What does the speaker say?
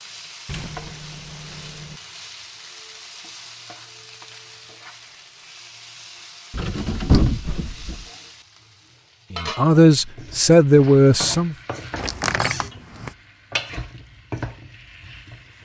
Others said there were some